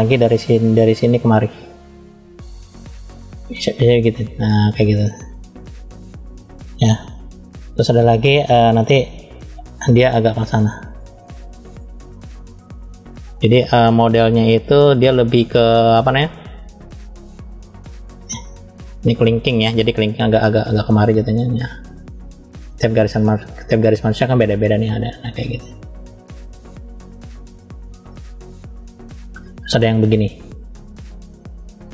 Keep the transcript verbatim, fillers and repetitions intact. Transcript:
lagi dari sini dari sini kemari. Bisa, bisa gitu. Nah kayak gitu ya. Terus ada lagi uh, nanti dia agak ke sana. Jadi uh, modelnya itu dia lebih ke apa namanya? Ini kelingking ya. Jadi kelingking agak-agak agak kemari jatuhnya ya. Tiap garisan tiap garis manusia kan beda-beda nih ada. Nah kayak gitu. Terus ada yang begini.